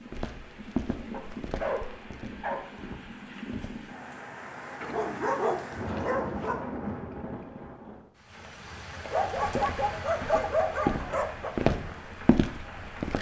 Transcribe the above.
(no speech)